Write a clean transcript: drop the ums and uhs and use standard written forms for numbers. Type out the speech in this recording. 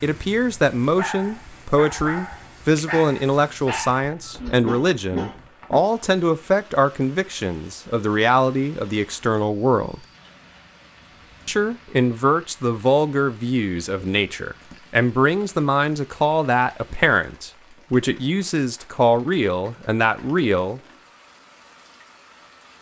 It appears that motion, poetry, physical and intellectual science, and religion all tend to affect our convictions of the reality of the external world. Nature inverts the vulgar views of nature, and brings the mind to call that apparent, which it uses to call real, and that real